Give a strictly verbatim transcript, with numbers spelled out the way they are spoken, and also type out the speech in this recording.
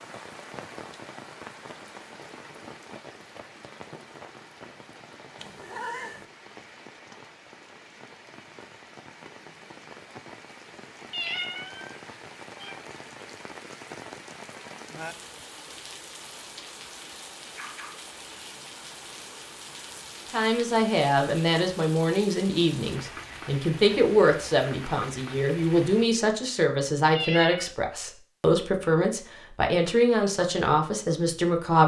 ฮะTime as I have, and that is my mornings and evenings, and can think it worth seventy pounds a year, you will do me such a service as I cannot express. Those preferments by entering on such an office as Mister McCaw